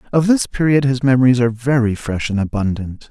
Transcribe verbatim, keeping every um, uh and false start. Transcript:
Of this period his memories are very fresh and abundant.